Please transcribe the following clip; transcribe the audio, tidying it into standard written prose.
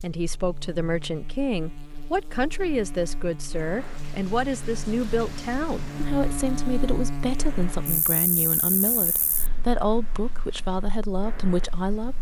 And he spoke to the merchant king, "What country is this, good sir? And what is this new-built town?" And how it seemed to me that it was better than something brand new and unmellowed. That old book which Father had loved and which I loved,